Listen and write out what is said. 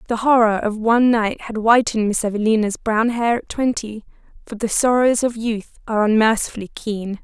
The horror of one night had whitened Miss Evelina's brown hair at 20, for the sorrows of youth are unmercifully keen.